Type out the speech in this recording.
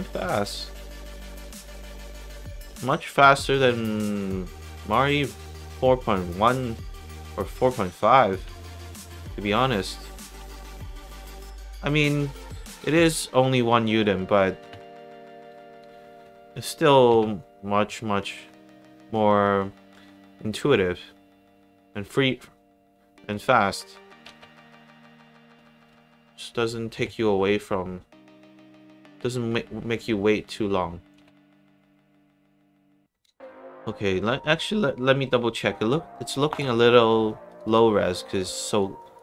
fast. Much faster than Mario 4.1 or 4.5, to be honest. I mean, it is only one Udem, but it's still much more intuitive and free and fast. Just doesn't take you away from, doesn't make you wait too long. Okay, let me double check. It's looking a little low res because it's so